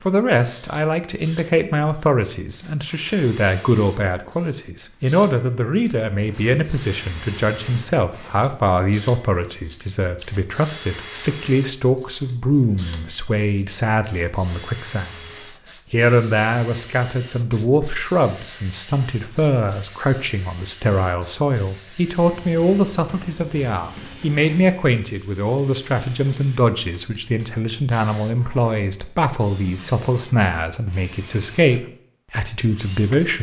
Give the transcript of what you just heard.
For the rest, I like to indicate my authorities and to show their good or bad qualities, in order that the reader may be in a position to judge himself how far these authorities deserve to be trusted. Sickly stalks of broom swayed sadly upon the quicksand. Here and there were scattered some dwarf shrubs and stunted firs crouching on the sterile soil. He taught me all the subtleties of the art. He made me acquainted with all the stratagems and dodges which the intelligent animal employs to baffle these subtle snares and make its escape. Attitudes of devotion